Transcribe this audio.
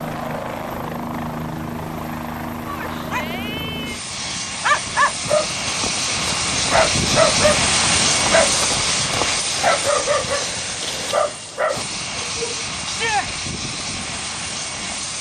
Shit!